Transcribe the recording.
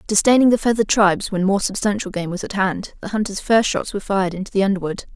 Disdaining the feathered tribes when more substantial game was at hand, the hunters' first shots were fired into the underwood.